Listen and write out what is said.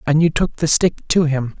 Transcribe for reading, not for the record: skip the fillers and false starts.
and you took the stick to him.